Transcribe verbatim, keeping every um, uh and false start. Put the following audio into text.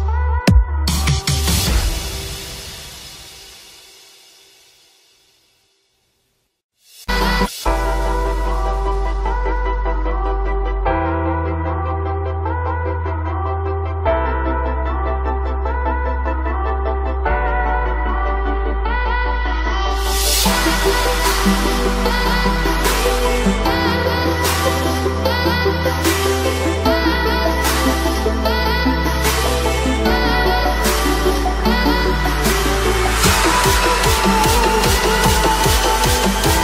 (no speech)